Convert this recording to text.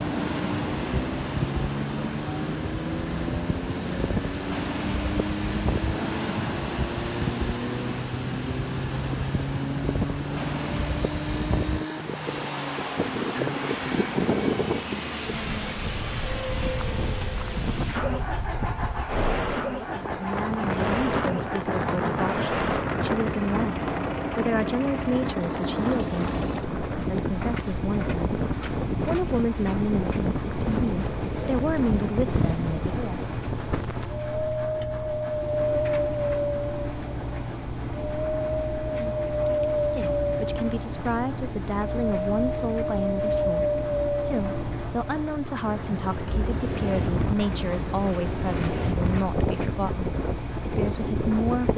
For there are generous natures which yield themselves, and Cosette was one of them. One of woman's magnanimities is to yield. There were mingled with them, nevertheless. There is a state which can be described as the dazzling of one soul by another soul. Still, though unknown to hearts intoxicated with purity, nature is always present and will not be forgotten. It bears with it more of the